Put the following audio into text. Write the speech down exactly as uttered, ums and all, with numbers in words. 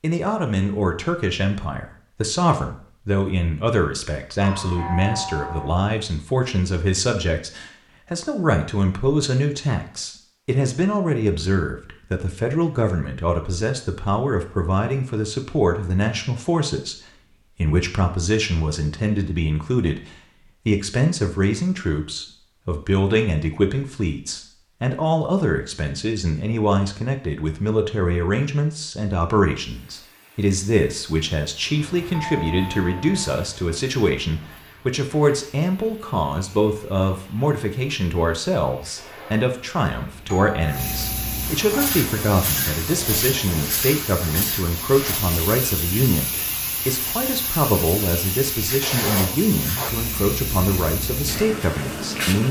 In the Ottoman or Turkish Empire, the sovereign, though in other respects absolute master of the lives and fortunes of his subjects, has no right to impose a new tax. It has been already observed that the federal government ought to possess the power of providing for the support of the national forces, in which proposition was intended to be included the expense of raising troops, of building and equipping fleets, and all other expenses in any wise connected with military arrangements and operations. It is this which has chiefly contributed to reduce us to a situation which affords ample cause both of mortification to ourselves and of triumph to our enemies. It should not be forgotten that a disposition in the state government to encroach upon the rights of the Union is quite as probable as a disposition in the Union to encroach upon the rights of the state governments,